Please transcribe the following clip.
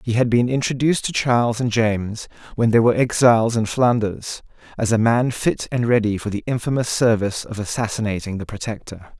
He had been introduced to Charles and James when they were exiles in Flanders, as a man fit and ready for the infamous service of assassinating the Protector.